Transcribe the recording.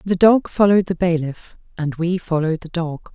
The dog followed the bailiff, and we followed the dog.